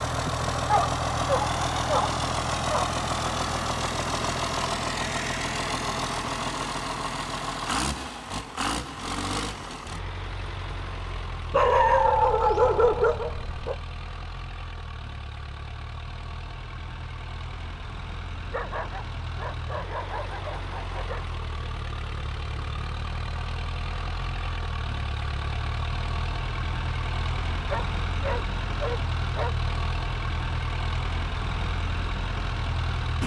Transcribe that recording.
(no speech)